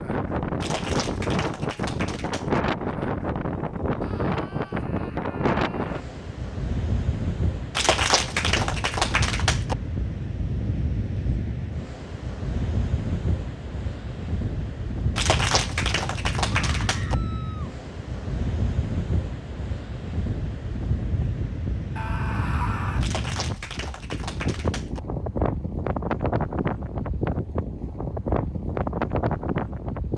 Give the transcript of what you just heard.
(no speech)